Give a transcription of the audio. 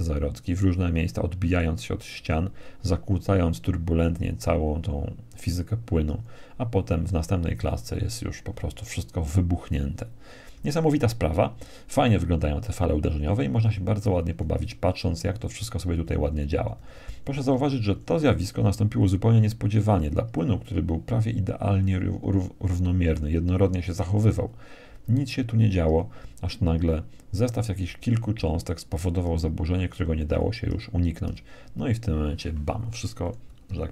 zarodki w różne miejsca, odbijając się od ścian, zakłócając turbulentnie całą tą fizykę płynu, a potem w następnej klatce jest już po prostu wszystko wybuchnięte. Niesamowita sprawa, fajnie wyglądają te fale uderzeniowe i można się bardzo ładnie pobawić, patrząc, jak to wszystko sobie tutaj ładnie działa. Proszę zauważyć, że to zjawisko nastąpiło zupełnie niespodziewanie dla płynu, który był prawie idealnie równomierny, jednorodnie się zachowywał. Nic się tu nie działo, aż nagle zestaw jakichś kilku cząstek spowodował zaburzenie, którego nie dało się już uniknąć. No i w tym momencie bam, wszystko, że tak